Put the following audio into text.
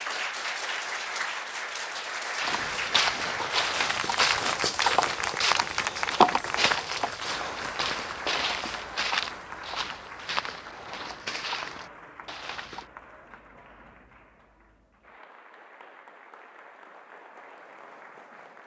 (no speech)